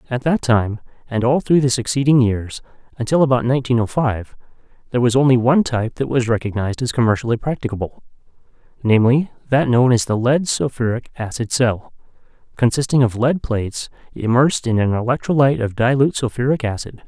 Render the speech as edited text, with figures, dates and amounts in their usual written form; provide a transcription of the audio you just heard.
At that time, and all through the succeeding years, until about 1905, there was only one type that was recognized as commercially practicable, namely that known as the lead sulfuric acid cell, consisting of lead plates immersed in an electrolyte of dilute sulfuric acid.